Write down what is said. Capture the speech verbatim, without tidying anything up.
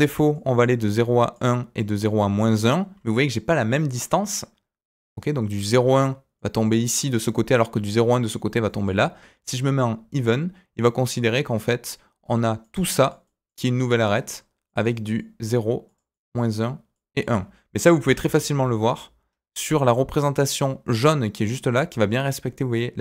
défaut, on va aller de zéro à un et de zéro à moins un. Mais vous voyez que j'ai pas la même distance. Okay, donc du zéro à un va tomber ici de ce côté, alors que du zéro à un de ce côté va tomber là. Si je me mets en even, il va considérer qu'en fait, on a tout ça qui est une nouvelle arête avec du zéro, moins un et un. Mais ça, vous pouvez très facilement le voir sur la représentation jaune qui est juste là, qui va bien respecter, vous voyez,